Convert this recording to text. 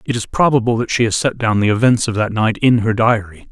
It is probable that she has set down the events of that night in her diary.